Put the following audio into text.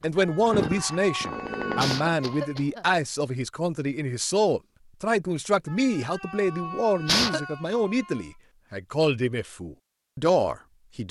And when one of this nation, a man with the eyes of his country in his soul, tried to instruct me how to play the war music of my own Italy, I called him a fool. Door.